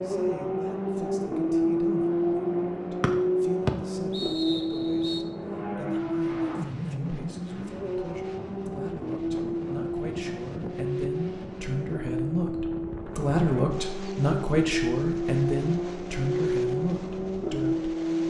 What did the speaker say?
Saying that things that continued on, feeling the scent of the waste, and then lying for a few paces without pleasure. Gladder looked, not quite sure, and then turned her head and looked. Gladder looked, not quite sure, and then turned her head and looked.